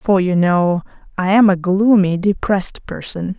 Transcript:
For you know, I am a gloomy, depressed person.